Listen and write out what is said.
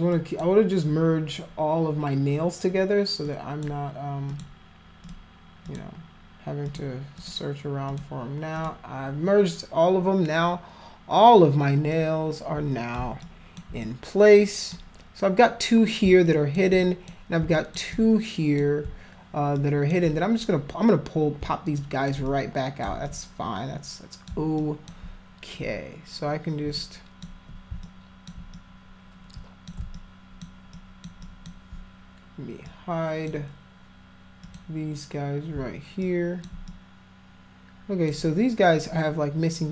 I want to just merge all of my nails together so that I'm not, you know, having to search around for them. Now I've merged all of them. Now all of my nails are now in place. So I've got 2 here that are hidden, and I've got 2 here that are hidden. That I'm gonna pop these guys right back out. That's fine. That's okay. So I can just hide these guys right here. Okay, so these guys have like missing